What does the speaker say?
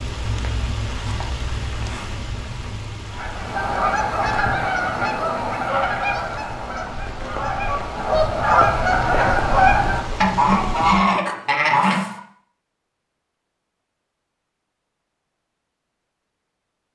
(no speech)